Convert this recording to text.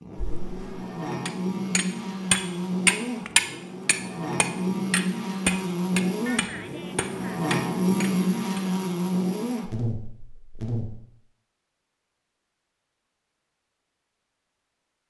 (no speech)